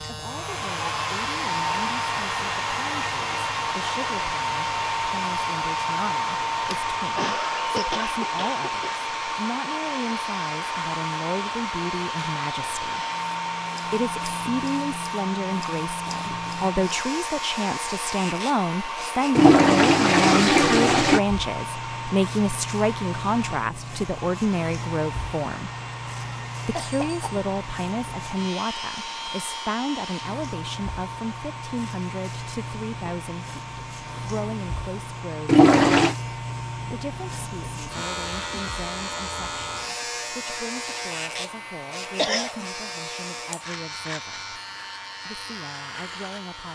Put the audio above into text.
Of all the world's 80 or 90 species of pine trees, the sugar pine, Pinus indochina, is king, surpassing all others, not merely in size, but in lordly beauty and majesty. It is exceedingly slender and graceful, although trees that chance to stand alone send out very long, curved branches, making a striking contrast to the ordinary grove form. The curious little Pinus attenuata is found at an elevation of from 1,500 to 3,000 feet, growing in close groves. The different species are arranged in zones and sections, which brings the forest as a whole within the comprehension of every observer. The Sierra are growing upon